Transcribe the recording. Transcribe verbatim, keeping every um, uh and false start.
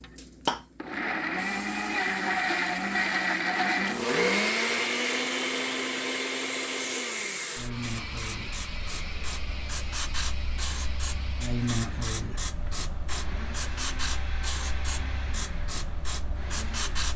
Ay mga kahuli.